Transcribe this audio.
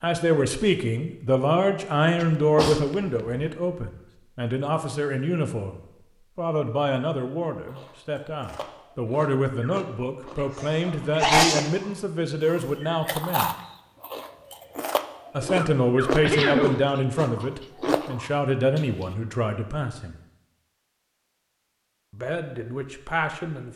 As they were speaking, the large iron door with a window in it opened, and an officer in uniform, followed by another warder, stepped out. The warder with the notebook proclaimed that the admittance of visitors would now commence. A sentinel was pacing up and down in front of it, and shouted at anyone who tried to pass him. "Bed in which passion and